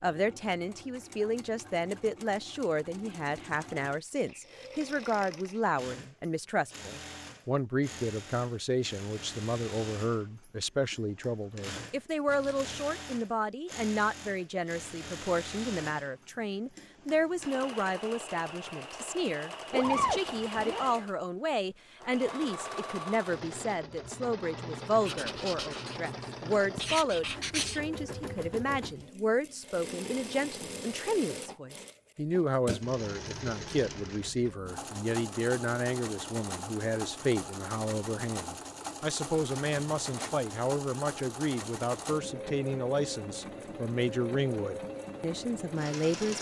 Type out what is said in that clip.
of their tenant, he was feeling just then a bit less sure than he had half an hour since. His regard was lowering and mistrustful. One brief bit of conversation which the mother overheard especially troubled her. If they were a little short in the body and not very generously proportioned in the matter of train, there was no rival establishment to sneer, and Miss Chickie had it all her own way, and at least it could never be said that Slowbridge was vulgar or overdressed. Words followed, the strangest he could have imagined, words spoken in a gentle and tremulous voice. He knew how his mother, if not Kit, would receive her, and yet he dared not anger this woman who had his fate in the hollow of her hand. I suppose a man mustn't fight, however much agreed, without first obtaining a license from Major Ringwood. Conditions of my labors